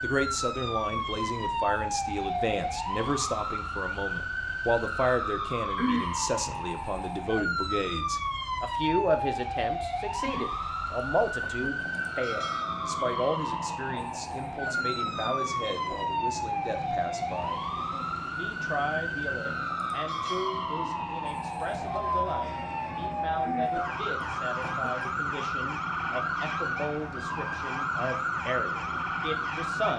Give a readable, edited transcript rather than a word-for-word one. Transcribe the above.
The great southern line, blazing with fire and steel, advanced, never stopping for a moment, while the fire of their cannon beat incessantly upon the devoted brigades. A few of his attempts succeeded. A multitude failed. Despite all his experience, impulse made him bow his head while the whistling death passed by. He tried the elect, and to his inexpressible delight, he found that it did satisfy the condition of equable description of area. If the sun